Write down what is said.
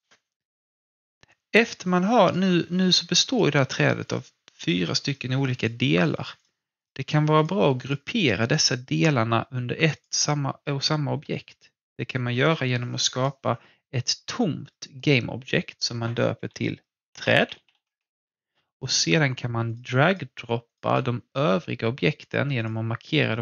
Efter man har, nu så består det här trädet av 4 stycken olika delar. Det kan vara bra att gruppera dessa delarna under ett samma objekt. Det kan man göra genom att skapa ett tomt game-objekt som man döper till träd. Och sedan kan man drag-droppa de övriga objekten genom att markera